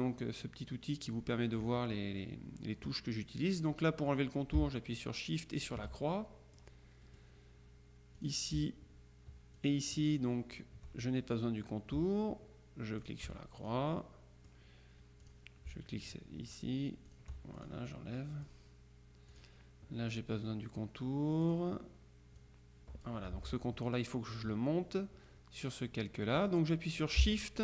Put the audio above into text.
Donc ce petit outil qui vous permet de voir les touches que j'utilise. Donc là, pour enlever le contour, j'appuie sur Shift et sur la croix. Ici et ici, donc je n'ai pas besoin du contour. Je clique sur la croix. Je clique ici. Voilà, j'enlève. Là, j'ai pas besoin du contour. Voilà, donc ce contour-là, il faut que je le monte sur ce calque-là. Donc j'appuie sur Shift